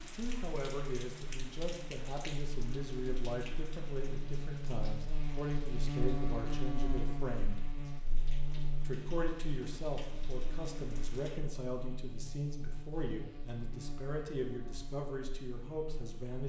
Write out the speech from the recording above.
The truth, however, is that we judge the happiness and misery of life differently at different times according to the state of our changeable frame. If recorded to yourself before custom has reconciled you to the scenes before you, and the disparity of your discoveries to your hopes has banished